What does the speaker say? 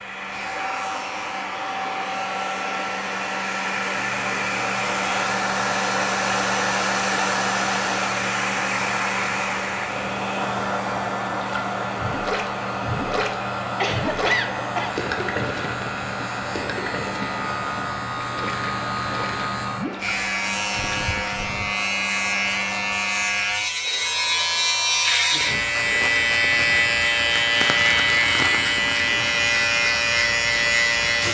(no speech)